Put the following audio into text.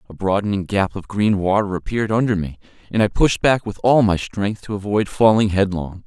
A broadening gap of green water appeared under me, and I pushed back with all my strength to avoid falling headlong.